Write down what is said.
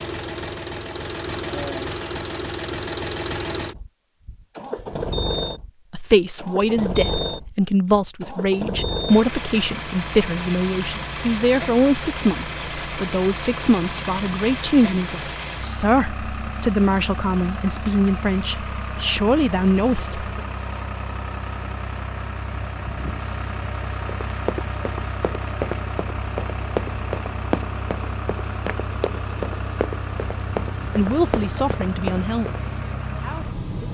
A face white as death and convulsed with rage, mortification, and bitter humiliation. He was there for only 6 months, but those 6 months wrought a great change in his life. "Sir," said the Marshal calmly, and speaking in French, "surely thou knowest." And willfully suffering to be unhelmed.